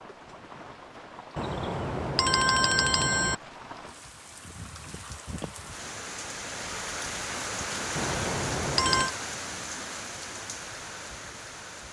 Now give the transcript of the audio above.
(no speech)